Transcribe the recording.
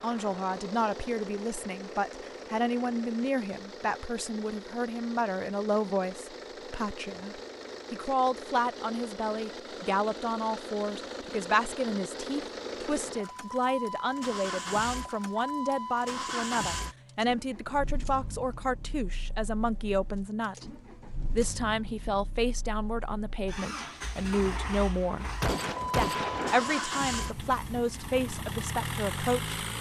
Enjolras did not appear to be listening, but had anyone been near him, that person would have heard him mutter in a low voice, "Patria." He crawled flat on his belly, galloped on all fours, took his basket in his teeth, twisted, glided, undulated, wound from one dead body to another, and emptied the cartridge box or cartouche as a monkey opens a nut. This time he fell face downward on the pavement and moved no more. Death, every time that the flat-nosed face of the spectre approached,